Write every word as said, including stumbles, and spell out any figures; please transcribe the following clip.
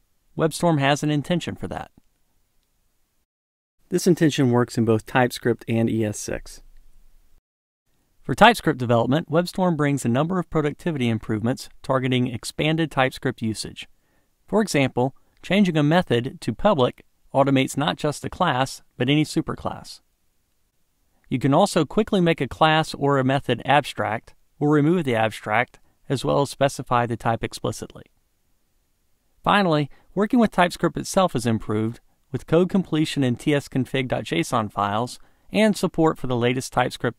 WebStorm has an intention for that. This intention works in both TypeScript and E S six. For TypeScript development, WebStorm brings a number of productivity improvements targeting expanded TypeScript usage. For example, changing a method to public automates not just a class, but any superclass. You can also quickly make a class or a method abstract, or remove the abstract, as well as specify the type explicitly. Finally, working with TypeScript itself is improved, with code completion in tsconfig dot json files and support for the latest TypeScript